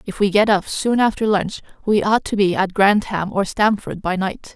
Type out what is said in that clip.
If we get up soon after lunch, we ought to be at Grantham or Stamford by night.